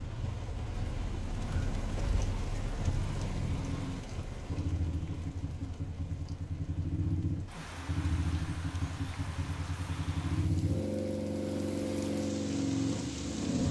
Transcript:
(no speech)